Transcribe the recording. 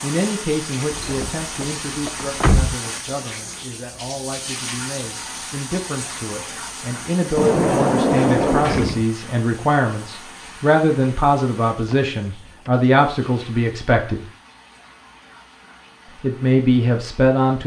In any case in which the attempt to introduce representative government is at all likely to be made, indifference to it, and inability to understand its processes and requirements, rather than positive opposition, are the obstacles to be expected. It may have sped on to